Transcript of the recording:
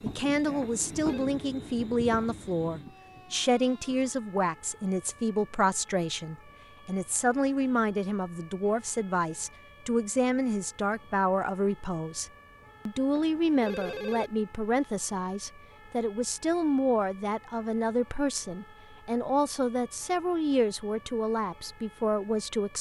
The candle was still blinking feebly on the floor, shedding tears of wax in its feeble prostration, and it suddenly reminded him of the dwarf's advice to examine his dark bower of repose. Duly remember, let me parenthesize, that it was still more that of another person, and also that several years were to elapse before it was to